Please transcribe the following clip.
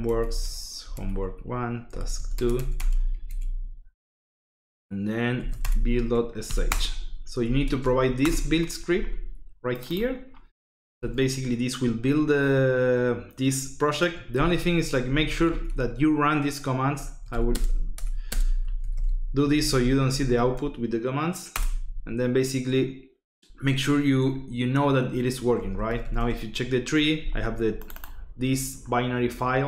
works, homework 1, task 2, and then build.sh. So you need to provide this build script right here. That basically this will build this project. The only thing is like make sure that you run these commands. I will do this so you don't see the output with the commands, and then basically make sure you know that it is working right now. If you check the tree, I have this binary file